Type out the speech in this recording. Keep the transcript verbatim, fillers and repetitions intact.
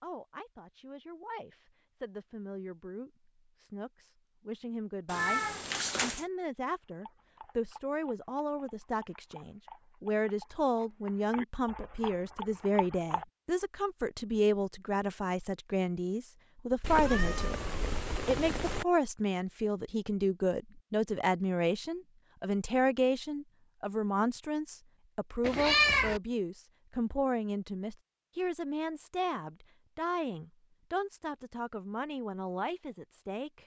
"Oh, I thought she was your wife," said the familiar brute, Snooks, wishing him good bye. And ten minutes after, the story was all over the Stock Exchange, where it is told when young Pump appears to this very day. It is a comfort to be able to gratify such grandees with a farthing or two. It makes the poorest man feel that he can do good. Notes of admiration, of interrogation, of remonstrance, approval, or abuse come pouring into Mister Here is a man stabbed, dying. Don't stop to talk of money when a life is at stake.